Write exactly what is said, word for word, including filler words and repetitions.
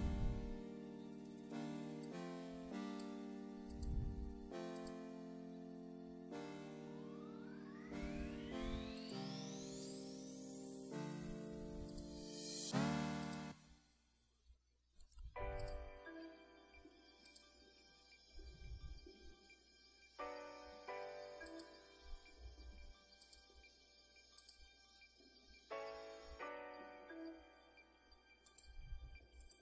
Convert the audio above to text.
(no speech)